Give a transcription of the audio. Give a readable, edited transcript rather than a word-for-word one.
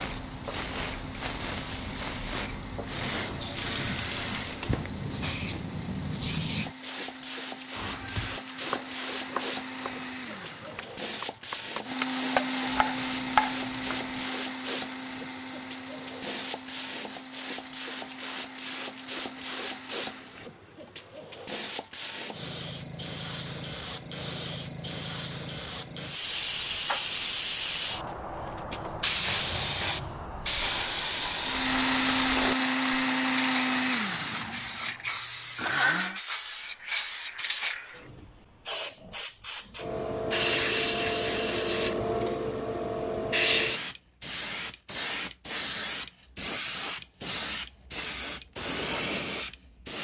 (no speech)